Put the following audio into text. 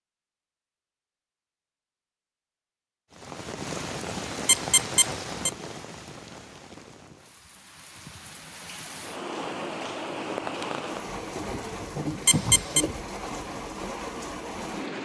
(no speech)